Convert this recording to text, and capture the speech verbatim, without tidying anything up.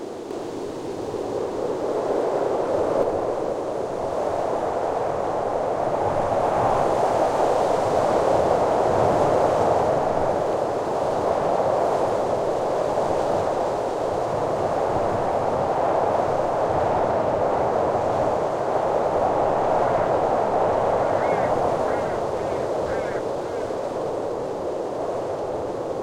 (no speech)